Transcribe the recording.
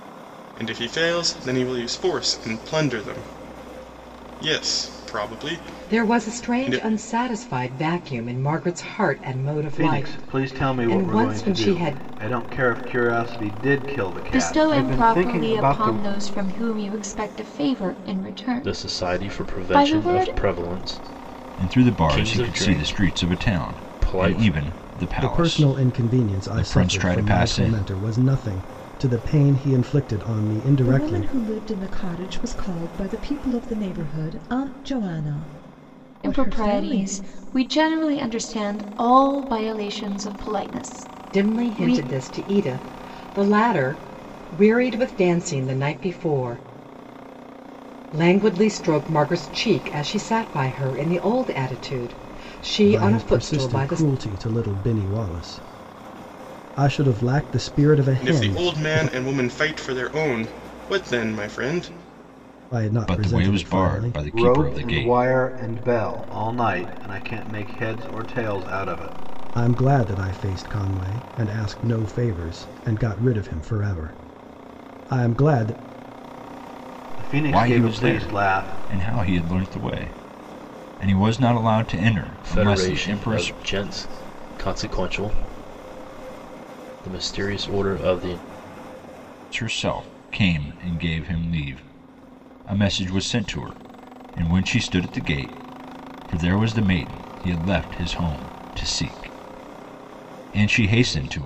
And if he fails, then he will use force and plunder them. Yes, probably. There was a strange, unsatisfied vacuum in Margaret's heart and mode of life. Phoenix, please tell me what we're going to do. I don't care if curiosity did kill the cat. Bestow improperly upon those from whom you expect a favor in return. The Society for Prevention of Prevalence. And through the bars he could see the streets of a town, and even the palace. The personal inconvenience I suffered from my tormentor was nothing to the pain he inflicted on me indirectly. The woman who lived in the cottage was called by the people of the neighborhood Aunt Joanna. In proprieties, we generally understand all violations of politeness. Dimly hinted this to Edith, the latter, wearied with dancing the night before, languidly stroked Margaret's cheek as she sat by her in the old attitude, she on a footstool by the cruelty to little Binny Wallace. I should have lacked the spirit of a hen. And if the old man and woman fight for their own, what then, my friend? I had not but the way was barred by the keeper of the gate. Wire and bell all night, and I can't make heads or tails out of it. I'm glad that I faced Conway and asked no favors and got rid of him forever. I am glad that the Phoenix gave a pleased laugh, and how he had learnt the way, and he was not allowed to enter unless the Empress Gents Consequential, the mysterious order of the herself came and gave him leave. A message was sent to her, and when she stood at the gate, for there was the maiden he had left his home to seek, and she hastened to